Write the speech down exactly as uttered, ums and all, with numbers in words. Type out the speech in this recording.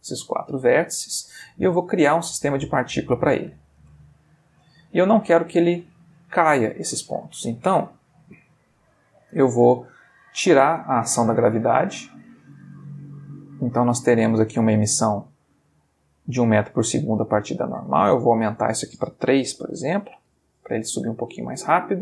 esses quatro vértices, e eu vou criar um sistema de partícula para ele. E eu não quero que ele caia esses pontos. Então, eu vou tirar a ação da gravidade. Então, nós teremos aqui uma emissão de um metro por segundo a partir da normal. Eu vou aumentar isso aqui para três, por exemplo, para ele subir um pouquinho mais rápido.